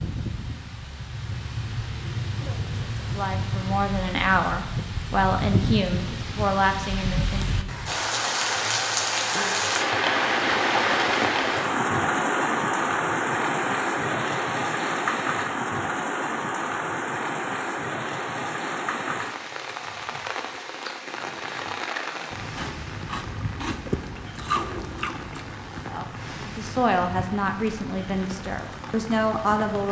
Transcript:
Live for more than an hour, while inhumed before lapsing into thinking. The soil has not recently been disturbed. There's no audible